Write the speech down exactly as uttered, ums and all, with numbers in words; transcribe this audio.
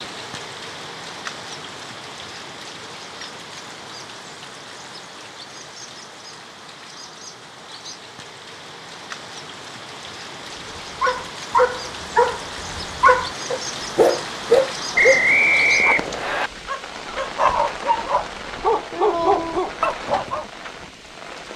(no speech)